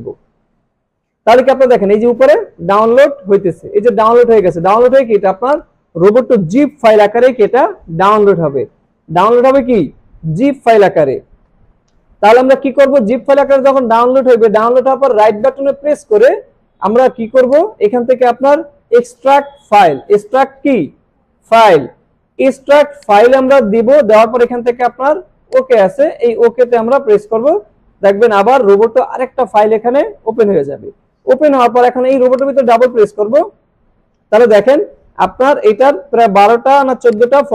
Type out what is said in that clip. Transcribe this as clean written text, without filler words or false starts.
তাহলে কি আপনারা দেখেন এই যে উপরে ডাউনলোড হইতেছে, এই যে ডাউনলোড হয়ে গেছে। ডাউনলোড হয়ে কি এটা আপনার রোবট জিপ ফাইল আকারে কি এটা ডাউনলোড হবে। ডাউনলোড হবে কি জিপ ফাইল আকারে। তাহলে আমরা কি করব, জিপ ফাইল আকারে যখন ডাউনলোড হবে, ডাউনলোড হওয়ার পর রাইট বাটনে প্রেস করে আমরা কি করব, এখান থেকে আপনার এক্সট্রাক্ট ফাইল, এক্সট্রাক্ট কি ফাইল, এক্সট্রাক্ট ফাইল আমরা দিব। দেওয়ার পর এখান থেকে আপনার ওকে আছে, এই ওকেতে আমরা প্রেস করব। দেখবেন আবার রোবট আরেকটা ফাইল এখানে ওপেন হয়ে যাবে। ওপেন হওয়ার পর এখন এই রোবটের ভিতরে ডাবল প্রেস করব। তাহলে দেখেন আপনার এটার প্রায় 12টা না 14টা